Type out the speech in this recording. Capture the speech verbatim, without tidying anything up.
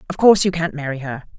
Of course you can't marry her.